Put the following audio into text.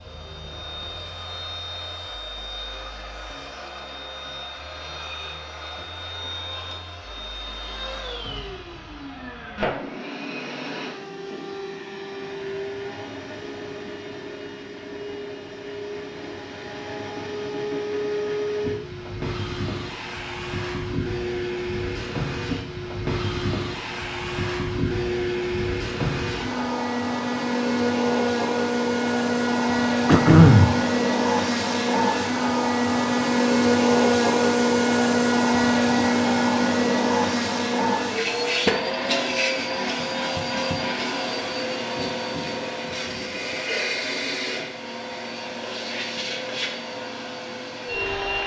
(no speech)